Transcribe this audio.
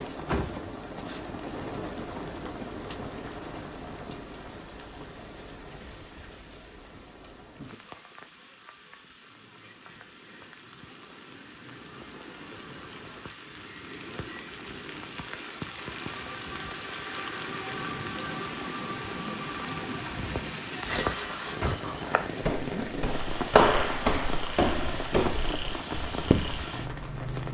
(no speech)